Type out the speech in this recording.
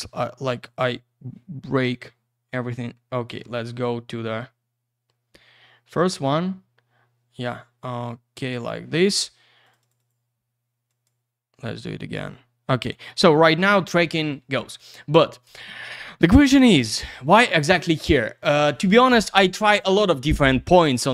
I break everything. Okay, let's go to the first one. Yeah, okay, like this. Let's do it again. Okay, so right now tracking goes, but the question is, why exactly here? To be honest, I try a lot of different points on